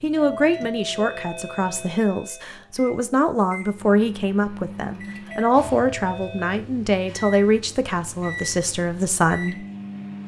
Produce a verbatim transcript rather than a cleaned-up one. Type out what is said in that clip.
He knew a great many shortcuts across the hills, so it was not long before he came up with them, and all four traveled night and day till they reached the castle of the Sister of the Sun.